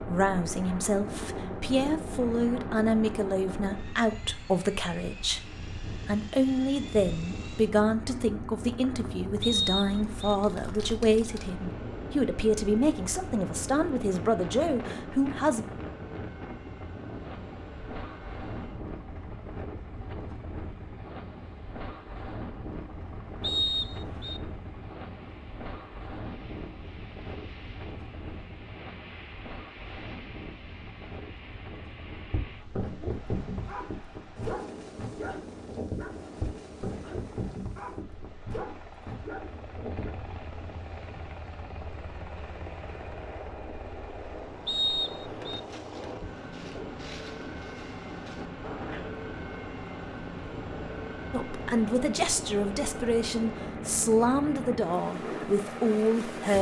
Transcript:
Rousing himself, Pierre followed Anna Mikhailovna out of the carriage, and only then began to think of the interview with his dying father which awaited him. He would appear to be making something of a stand with his brother Joe, who has... and with a gesture of desperation slammed the door with all her